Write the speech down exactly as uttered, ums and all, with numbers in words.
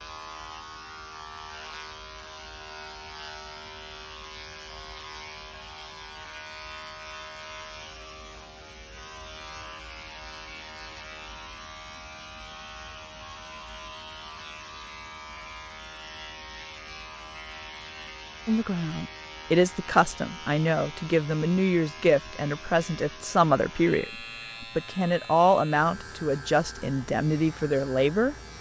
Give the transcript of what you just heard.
On the ground. It is the custom, I know, to give them a New Year's gift and a present at some other period. But can it all amount to a just indemnity for their labor?